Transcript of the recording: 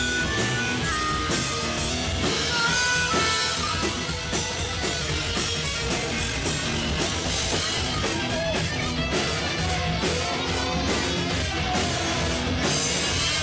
(no speech)